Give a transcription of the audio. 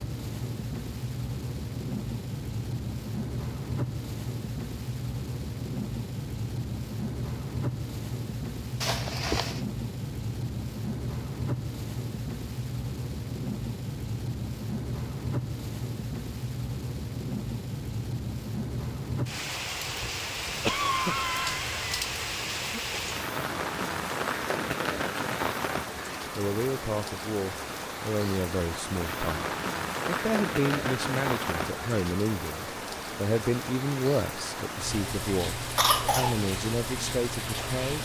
The rear path of war are only a very small part. If there had been mismanagement at home in England, there had been even worse at the seat of war. Animals in every state of decay